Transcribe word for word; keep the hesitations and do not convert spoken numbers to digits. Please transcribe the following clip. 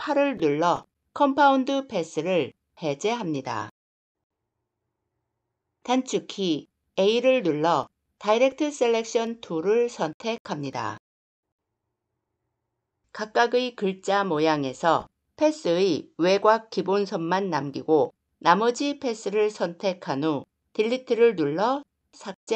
팔을 눌러 컴파운드 패스를 해제합니다. 단축키 A를 눌러 다이렉트 셀렉션 툴을 선택합니다. 각각의 글자 모양에서 패스의 외곽 기본선만 남기고 나머지 패스를 선택한 후 딜리트를 눌러 삭제